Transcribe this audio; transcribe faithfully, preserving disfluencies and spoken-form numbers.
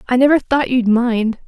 I never thought you'd mind.